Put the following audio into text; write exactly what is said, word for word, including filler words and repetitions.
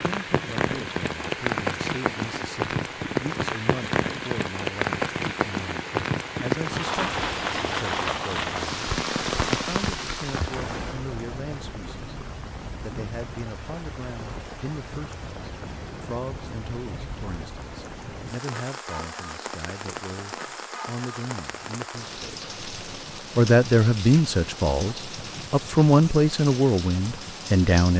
Traffic like this has occurred in the state of Mississippi weeks or months before nine eleven became as I suspected, says the reporter. I found that the snails were a familiar land species, that they had been upon the ground in the first place. Frogs and toads, for instance, never have fallen from the sky but were on the ground in the first place. Or that there have been such falls, up from one place in a whirlwind and down